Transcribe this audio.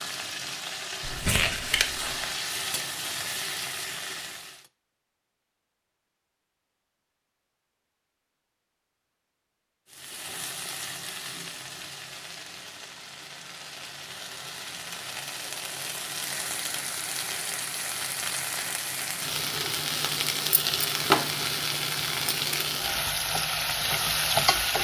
(no speech)